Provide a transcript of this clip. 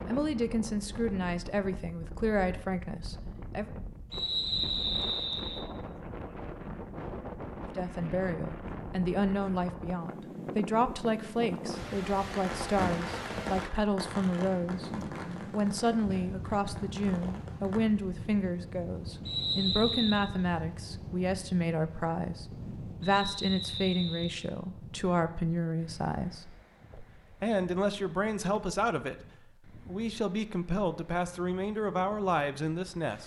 Emily Dickinson scrutinized everything with clear-eyed frankness. Death and burial, and the unknown life beyond. They dropped like flakes, they dropped like stars, like petals from a rose, when suddenly, across the June, a wind with fingers goes. In broken mathematics, we estimate our prize, vast in its fading ratio to our penurious eyes. And unless your brains help us out of it, we shall be compelled to pass the remainder of our lives in this nest.